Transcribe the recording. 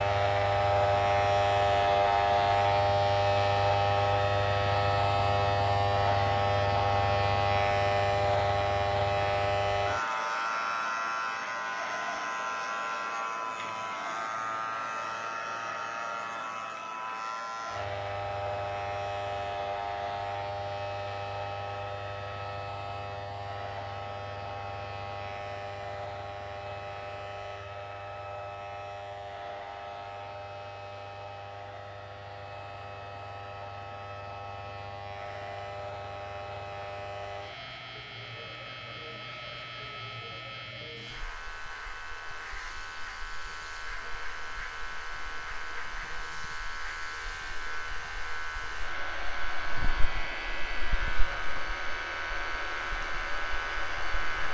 (no speech)